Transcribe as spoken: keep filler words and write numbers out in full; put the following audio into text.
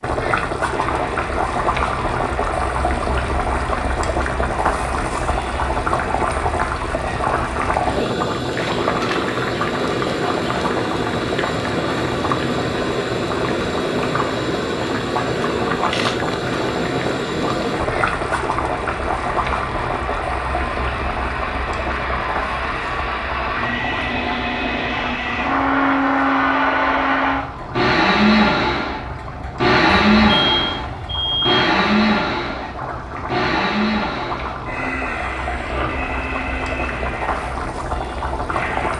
(no speech)